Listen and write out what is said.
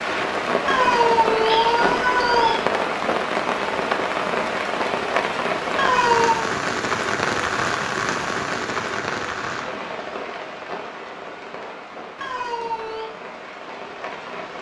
(no speech)